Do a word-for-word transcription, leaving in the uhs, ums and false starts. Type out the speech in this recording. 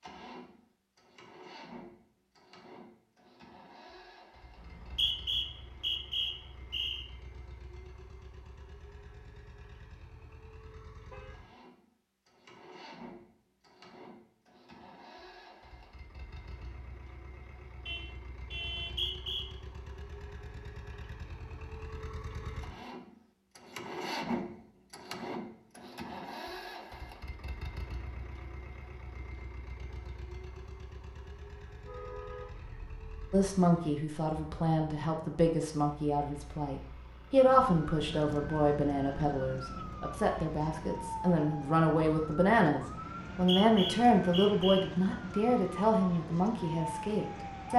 This monkey who thought of a plan to help the biggest monkey out of his plight. He had often pushed over boy banana peddlers, upset their baskets, and then run away with the bananas. When the man returned, the little boy did not dare to tell him that the monkey had escaped.